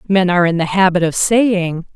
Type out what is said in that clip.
Men are in the habit of saying,